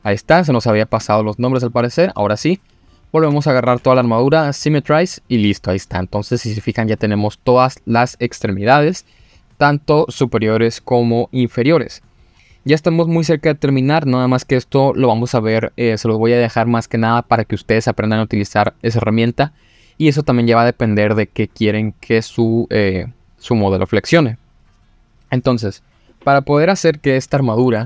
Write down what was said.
Ahí está, se nos había pasado los nombres al parecer. Ahora sí, volvemos a agarrar toda la armadura, Symmetrize y listo, ahí está. Entonces si se fijan ya tenemos todas las extremidades, tanto superiores como inferiores. Ya estamos muy cerca de terminar, nada más que esto lo vamos a ver, se los voy a dejar más que nada para que ustedes aprendan a utilizar esa herramienta. Y eso también ya va a depender de qué quieren que su modelo flexione. Entonces, para poder hacer que esta armadura